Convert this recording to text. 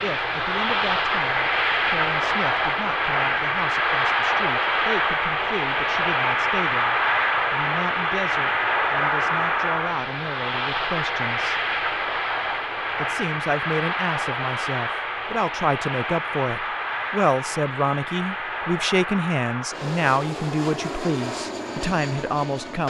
If, at the end of that time, Carolyn Smith did not come out of the house across the street, they could conclude that she did not stay there. In the mountain desert, one does not draw out a narrator with questions. It seems I've made an ass of myself, but I'll try to make up for it. Well, said Ronicky, we've shaken hands, and now you can do what you please. The time had almost come